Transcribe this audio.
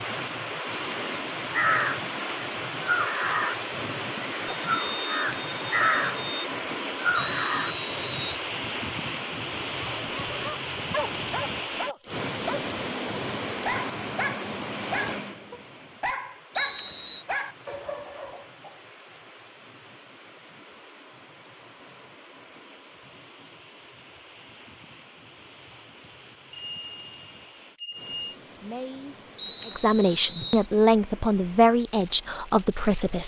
Made examination at length upon the very edge of the precipice.